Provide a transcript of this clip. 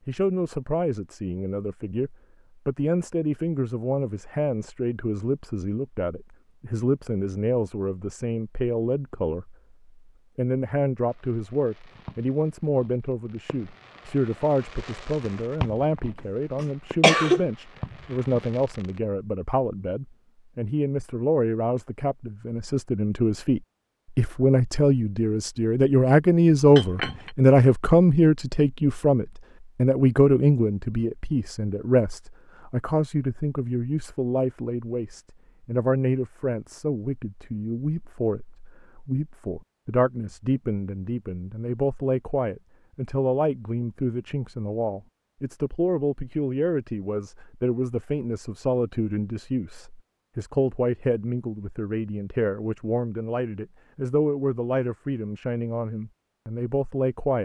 He showed no surprise at seeing another figure, but the unsteady fingers of one of his hands strayed to his lips as he looked at it. His lips and his nails were of the same pale lead color. And then the hand dropped to his work, and he once more bent over the chute. Sieur Defarge put his provender and the lamp he carried on the shoemaker's bench. There was nothing else in the garret but a pallet bed, and he and Mr. Lorry roused the captive and assisted him to his feet. "If when I tell you, dearest dear, that your agony is over, and that I have come here to take you from it, and that we go to England to be at peace and at rest, I cause you to think of your useful life laid waste, and of our native France so wicked to you, weep for it, weep for it." The darkness deepened and deepened, and they both lay quiet, until a light gleamed through the chinks in the wall. Its deplorable peculiarity was that it was the faintness of solitude and disuse. His cold white head mingled with their radiant hair, which warmed and lighted it, as though it were the light of freedom shining on him, and they both lay quiet.